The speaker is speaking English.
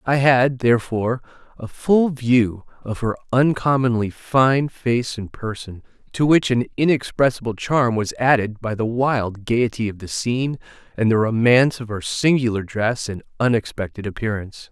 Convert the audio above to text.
I had, therefore, a full view of her uncommonly fine face and person, to which an inexpressible charm was added by the wild gaiety of the scene and the romance of her singular dress and unexpected appearance.